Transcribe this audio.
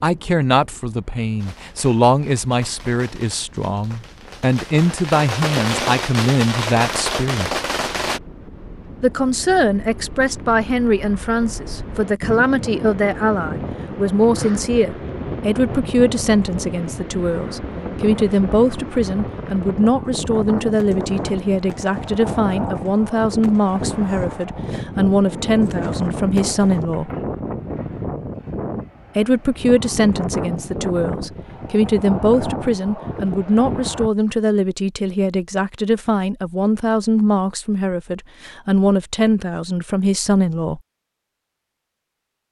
I care not for the pain, so long as my spirit is strong, and into thy hands I commend that spirit. The concern expressed by Henry and Francis for the calamity of their ally was more sincere. Edward procured a sentence against the two earls, committed them both to prison, and would not restore them to their liberty till he had exacted a fine of 1,000 marks from Hereford, and one of 10,000 from his son-in-law. Edward procured a sentence against the two earls, committed them both to prison, and would not restore them to their liberty till he had exacted a fine of 1,000 marks from Hereford, and one of 10,000 from his son-in-law.